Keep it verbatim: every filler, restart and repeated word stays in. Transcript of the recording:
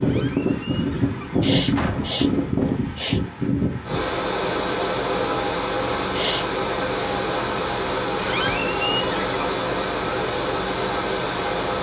(no speech)